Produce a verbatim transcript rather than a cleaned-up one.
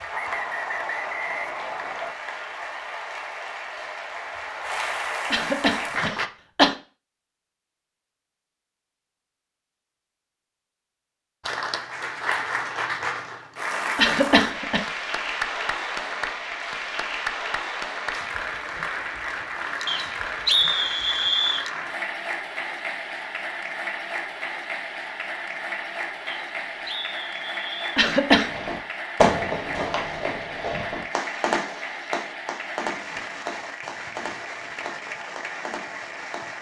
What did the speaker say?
(no speech)